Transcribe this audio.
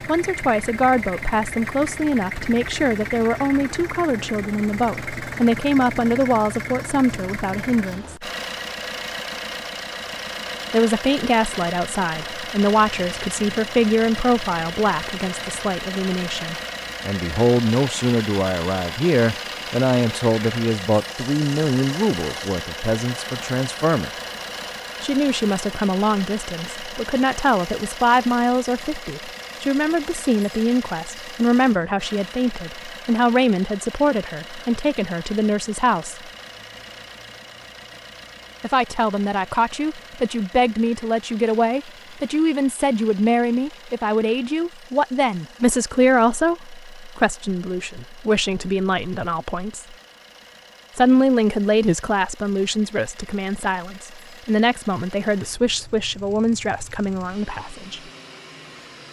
Once or twice a guard boat passed them closely enough to make sure that there were only 2 colored children in the boat, and they came up under the walls of Fort Sumter without a hindrance. There was a faint gaslight outside, and the watchers could see her figure and profile black against the slight illumination. And behold, no sooner do I arrive here than I am told that he has bought 3 million rubles worth of peasants for transferment. She knew she must have come a long distance, but could not tell if it was 5 miles or 50. She remembered the scene at the inquest, and remembered how she had fainted, and how Raymond had supported her and taken her to the nurse's house. "If I tell them that I caught you, that you begged me to let you get away, that you even said you would marry me, if I would aid you, what then?" "Mrs. Clear also?" questioned Lucian, wishing to be enlightened on all points. Suddenly Link had laid his clasp on Lucian's wrist to command silence, and the next moment they heard the swish-swish of a woman's dress coming along the passage.